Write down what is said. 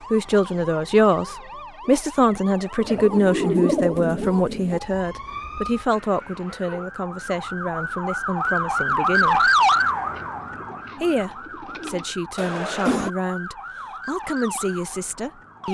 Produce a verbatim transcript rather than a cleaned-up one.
Whose children are those? Yours? Mister Thornton had a pretty good notion whose they were from what he had heard, but he felt awkward in turning the conversation round from this unpromising beginning. "Here," said she, turning sharply round. "I'll come and see your sister."